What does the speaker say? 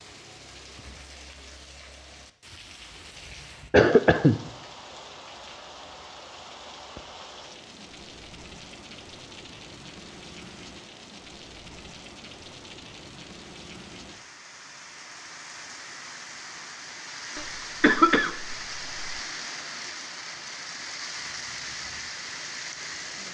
(no speech)